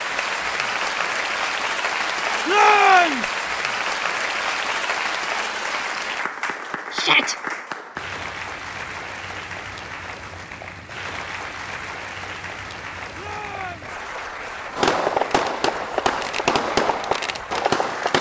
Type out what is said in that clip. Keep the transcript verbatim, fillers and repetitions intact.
Run! Shit!